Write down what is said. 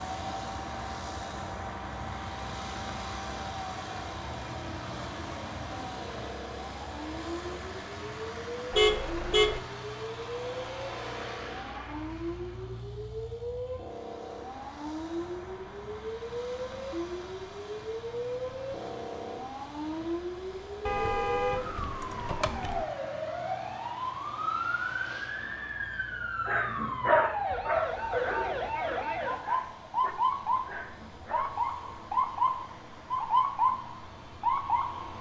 (no speech)